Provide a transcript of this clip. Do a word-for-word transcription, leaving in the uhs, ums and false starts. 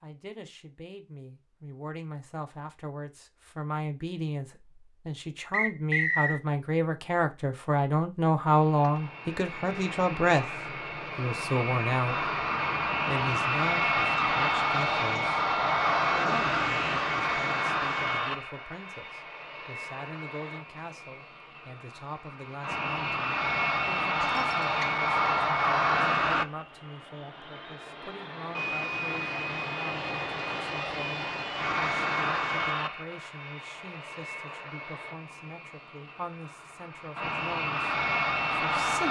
I did as she bade me, rewarding myself afterwards for my obedience, and she charmed me out of my graver character for I don't know how long. He could hardly draw breath. He was so worn out, and his mouth was parched by thirst. Speak of the beautiful princess who sat in the golden castle at the top of the glass mountain. It was impossible to put him up to me for that purpose, putting her on about her in my mouth and kissing for me. She directed an operation which she insisted should be performed symmetrically on the center of his nose. For